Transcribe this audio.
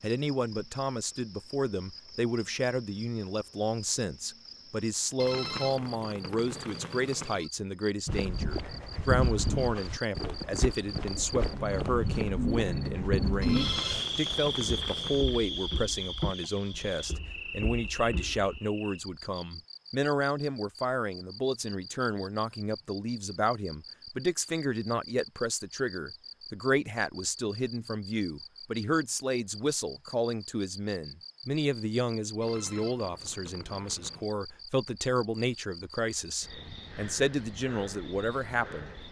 Had anyone but Thomas stood before them, they would have shattered the Union left long since. But his slow, calm mind rose to its greatest heights in the greatest danger. Ground was torn and trampled, as if it had been swept by a hurricane of wind and red rain. Dick felt as if the whole weight were pressing upon his own chest, and when he tried to shout, no words would come. Men around him were firing, and the bullets in return were knocking up the leaves about him, but Dick's finger did not yet press the trigger. The great hat was still hidden from view, but he heard Slade's whistle calling to his men. Many of the young as well as the old officers in Thomas's corps felt the terrible nature of the crisis, and said to the generals that whatever happened,